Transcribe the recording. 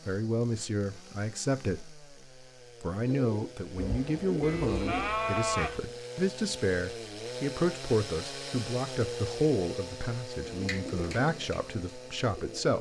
Very well, monsieur. I accept it. For I know that when you give your word of honor, it is sacred. In his despair, he approached Porthos, who blocked up the whole of the passage leading from the back shop to the shop itself.